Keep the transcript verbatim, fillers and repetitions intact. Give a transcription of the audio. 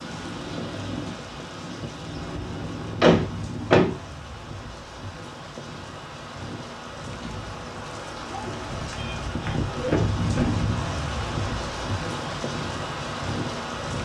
(no speech)